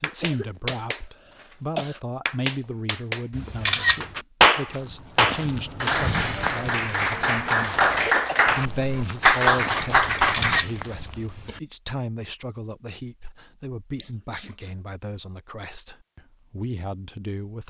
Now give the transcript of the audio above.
It seemed abrupt, but I thought maybe the reader wouldn't notice it, because I changed the subject right away to something else. In vain his followers attempted to come to his rescue. Each time they struggled up the heap, they were beaten back again by those on the crest. We had to do with